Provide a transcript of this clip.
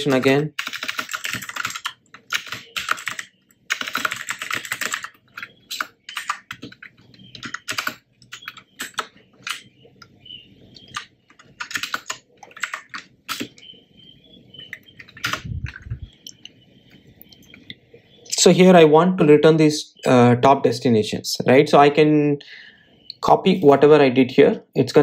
again. So here I want to return these top destinations, right? So I can copy whatever I did here. It's going